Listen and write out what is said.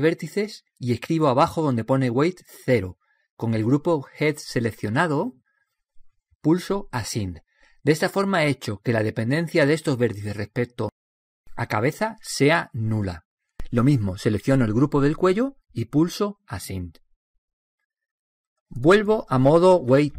vértices y escribo abajo donde pone weight 0. Con el grupo head seleccionado, pulso assign. De esta forma he hecho que la dependencia de estos vértices respecto a cabeza sea nula. Lo mismo, selecciono el grupo del cuello y pulso assign. Vuelvo a modo weight